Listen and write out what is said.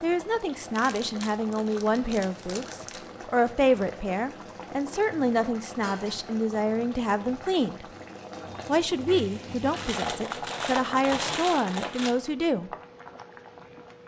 There is nothing snobbish in having only one pair of boots, or a favorite pair, and certainly nothing snobbish in desiring to have them cleaned. Why should we, who don't possess it, set a higher store on it than those who do?